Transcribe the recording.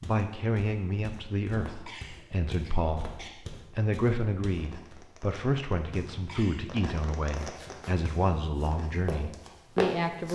"By carrying me up to the earth," answered Paul. And the Griffin agreed, but first went to get some food to eat on the way, as it was a long journey. The act of